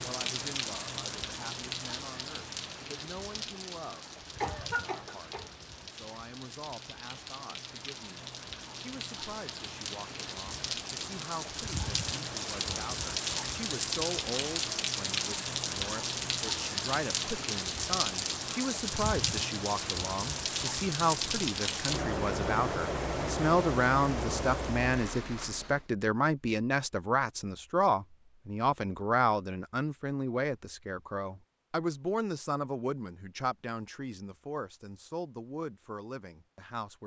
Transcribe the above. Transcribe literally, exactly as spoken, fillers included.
Well, I was in love. I was the happiest man on earth. But no one can love what does not heart. So I am resolved to ask God to give me one. She was surprised as she walked along to see how pretty the country was about her. She was so old, when he lived in the north, that she dried up quickly in the sun. She was surprised as she walked along to see how pretty the country was about her. Smelled around the stuffed man as if he suspected there might be a nest of rats in the straw, and he often growled in an unfriendly way at the Scarecrow. I was born the son of a woodman who chopped down trees in the forest and sold the wood for a living. The house where